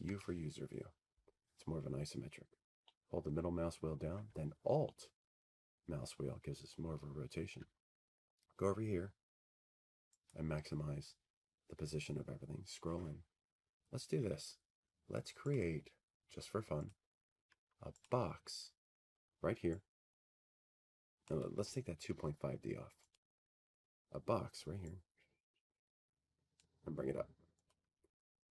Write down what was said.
U for user view. It's more of an isometric. Hold the middle mouse wheel down, then Alt mouse wheel gives us more of a rotation. Go over here and maximize the position of everything. Scroll in. Let's do this. Let's create, just for fun, a box right here. Now, let's take that 2.5D off. A box right here. And bring it up.